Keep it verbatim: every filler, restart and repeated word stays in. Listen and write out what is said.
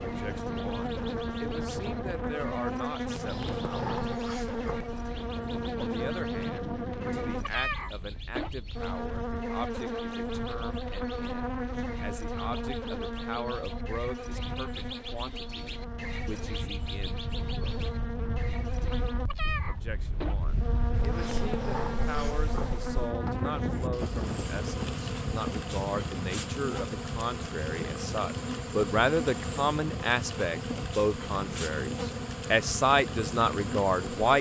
subjects to want, it would seem that there are not separate mountains. On the other hand, to the act of an active power, the object is a term and end, as the object of the power of growth is perfect quantity, which is the end of growth. Objection one. It would seem that the powers of the soul do not flow from its essence, do not regard the nature of the contrary as such, but rather the common aspect of both contraries, as sight does not regard white